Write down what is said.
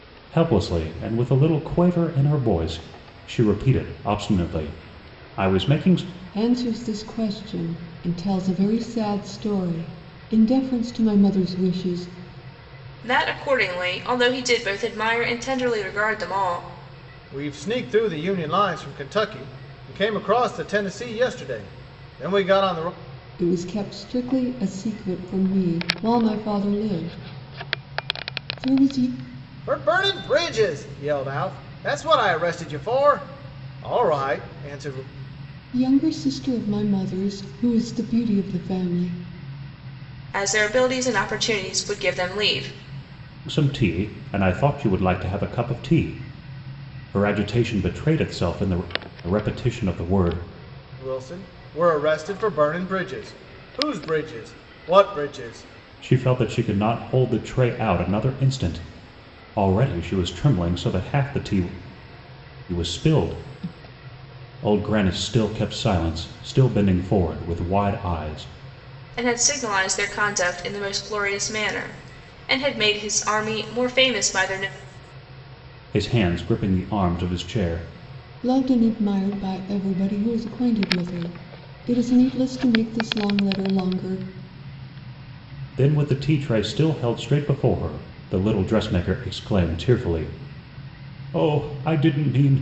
Helplessly, and with a little quaver in her voice, she repeated obstinately, "I was making answers this question and tells a very sad story, in deference to my mother's wishes." That accordingly, although he did both admire and tenderly regard them all. "We've sneaked through the Union lines from Kentucky and came across the Tennessee yesterday. Then we got on the road." It was kept strictly a secret from me while my father lived. Where was he? "For burning bridges," yelled Alf. "That's what I arrested you for." "All right," answered the younger sister of my mother's, who is the beauty of the family. As their abilities and opportunities would give them leave. "Some tea, and I thought you would like to have a cup of tea." Her agitation betrayed itself in the repetition of the word. "Wilson, we're arrested for burning bridges. Whose bridges? What bridges?" She felt that she could not hold the tray out another instant. Already she was trembling so that half the tea was spilled. Old Grannis still kept silence, still bending forward with wide eyes, and had signalized their conduct in the most glorious manner, and had made his army more famous by their his hands gripping the arms of his chair. "Loved and admired by everybody who is acquainted with her. It is needless to make this long letter longer." Then, with the tea tray still held straight before her, the little dressmaker exclaimed tearfully, "Oh, I didn't mean